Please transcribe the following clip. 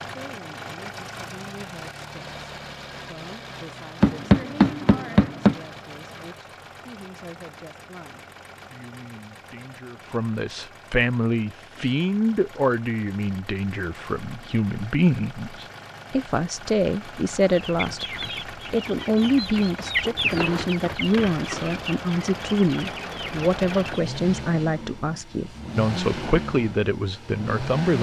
Sailing energy heavenly health from besides the Serene Mars which he himself had just run. Do you mean danger from this family fiend, or do you mean danger from human beings? If I stay, he said at last, it will only be on the strict condition that you answer truly whatever questions I like to ask you. Known so quickly that it was the Northumberland